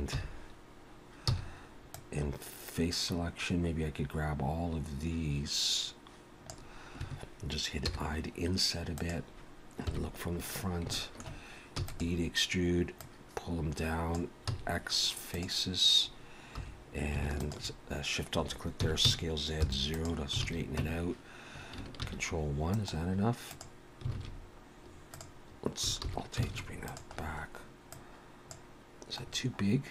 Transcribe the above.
in face selection, maybe I could grab all of these and just hit hide inset a bit and look from the front, E to extrude, pull them down, X faces, and shift alt to click there, scale Z 0 to straighten it out, control 1, is that enough? Let's alt H, bring that back. Is that too big?